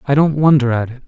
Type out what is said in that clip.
I don't wonder at it.